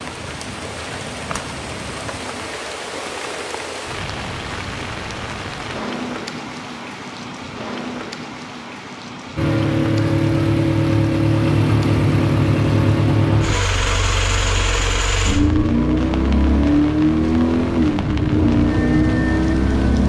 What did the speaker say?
(no speech)